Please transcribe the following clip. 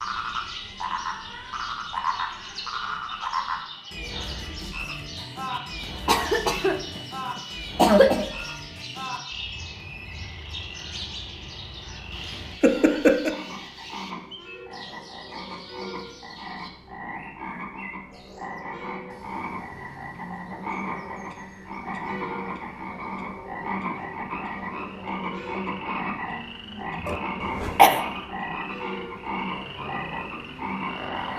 (no speech)